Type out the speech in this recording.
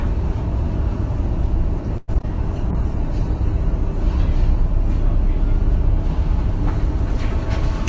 (no speech)